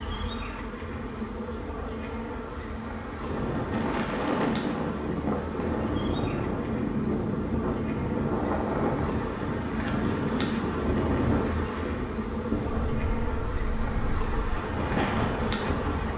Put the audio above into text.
(no speech)